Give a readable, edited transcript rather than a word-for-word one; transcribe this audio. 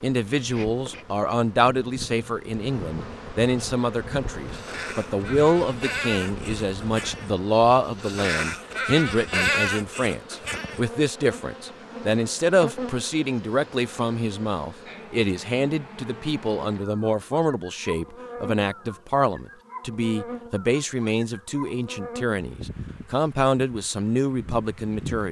Individuals are undoubtedly safer in England than in some other countries, but the will of the king is as much the law of the land in Britain as in France, with this difference, that instead of proceeding directly from his mouth, it is handed to the people under the more formidable shape of an Act of Parliament, to be the base remains of two ancient tyrannies, compounded with some new republican material.